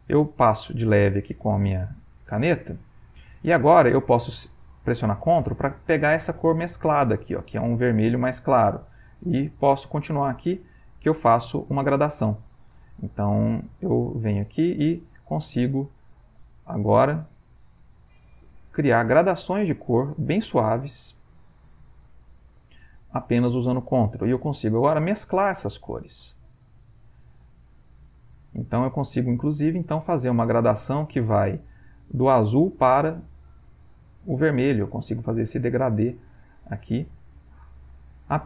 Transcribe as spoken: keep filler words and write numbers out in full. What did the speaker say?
Eu passo de leve aqui com a minha caneta. E agora eu posso pressionar Ctrl para pegar essa cor mesclada aqui, ó, que é um vermelho mais claro. E posso continuar aqui que eu faço uma gradação. Então eu venho aqui e consigo agora criar gradações de cor bem suaves apenas usando Ctrl. E eu consigo agora mesclar essas cores. Então eu consigo inclusive então fazer uma gradação que vai do azul para o vermelho. Eu consigo fazer esse degradê aqui